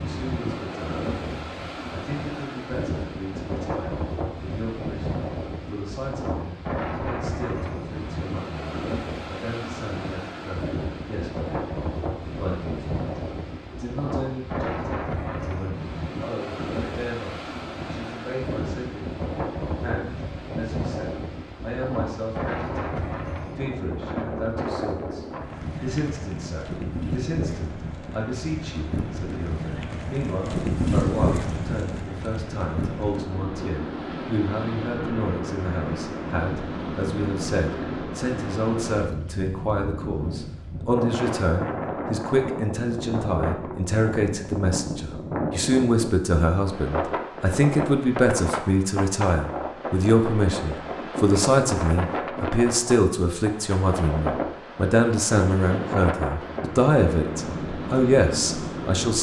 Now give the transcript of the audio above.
I think it would be better for me to retire with your permission, with a side time, and still to complete 2 months. I don't understand yet. Yes, but it did not only protect it to women. Oh, I dare not. She conveyed my sympathy. And, as you said, I am myself agitated, feverish, and out of sorts. This instant, sir, this instant, I beseech you, said the young man. Meanwhile, Marouard returned for the first time to old Montier, who, having heard the noise in the house, had, as we have said, sent his old servant to inquire the cause. On his return, his quick, intelligent eye interrogated the messenger. He soon whispered to her husband, I think it would be better for me to retire, with your permission, for the sight of me appears still to afflict your mother-in-law. Madame de Saint-Méran heard her. Die of it? Oh yes, I shall